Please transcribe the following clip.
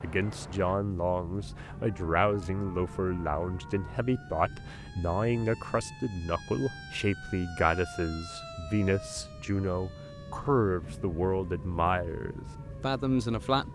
Against John Long's, a drowsing loafer lounged in heavy thought, gnawing a crusted knuckle. Shapely goddesses, Venus, Juno, curves the world admires. Fathoms in a flat